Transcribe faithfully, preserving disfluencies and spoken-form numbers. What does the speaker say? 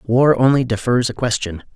War only defers a question.